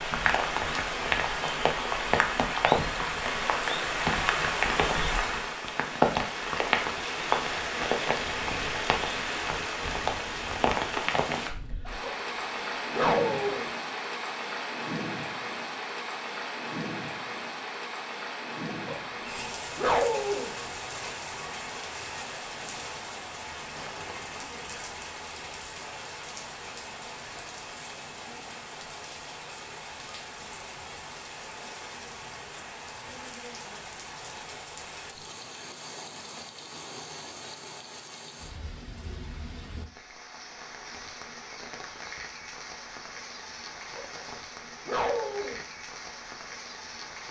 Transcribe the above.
(no speech)